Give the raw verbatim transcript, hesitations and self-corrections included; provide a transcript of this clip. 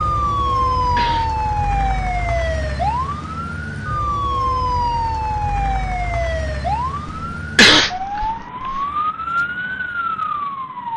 (no speech)